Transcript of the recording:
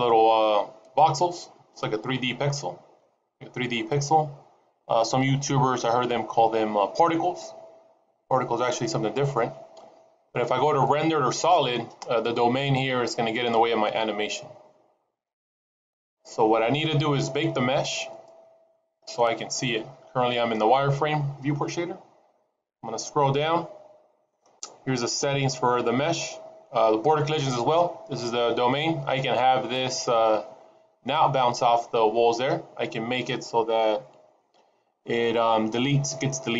little voxels. It's like a 3D pixel. Some YouTubers, I heard them call them particles. Particles are actually something different. But if I go to rendered or solid, the domain here is going to get in the way of my animation. So what I need to do is bake the mesh so I can see it. Currently I'm in the wireframe viewport shader. I'm going to scroll down. Here's the settings for the mesh, the border collisions as well. This is the domain. I can have this not bounce off the walls there. I can make it so that it gets deleted